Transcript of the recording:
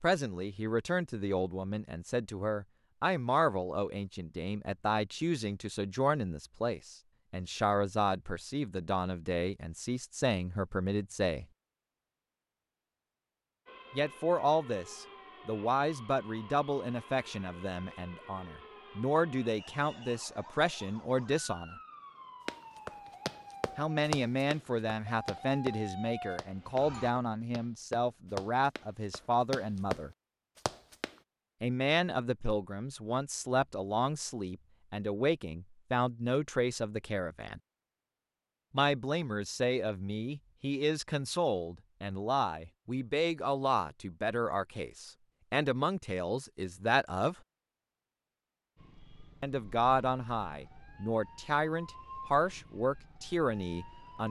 Presently he returned to the old woman and said to her, I marvel, O ancient dame, at thy choosing to sojourn in this place. And Shahrazad perceived the dawn of day and ceased saying her permitted say. Yet for all this, the wise but redouble in affection of them and honor, nor do they count this oppression or dishonor. How many a man for them hath offended his Maker, and called down on himself the wrath of his father and mother. A man of the pilgrims once slept a long sleep, and awaking, found no trace of the caravan. My blamers say of me, he is consoled, and lie, we beg Allah to better our case. And among tales is that of God on high, nor tyrant, harsh work, tyranny,